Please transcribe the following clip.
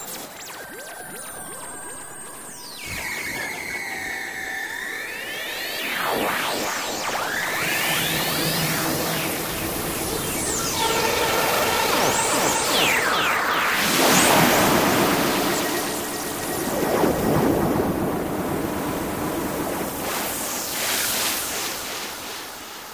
(no speech)